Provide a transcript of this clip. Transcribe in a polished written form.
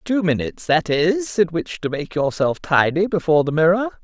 2 minutes, that is, in which to make yourself tidy before the mirror.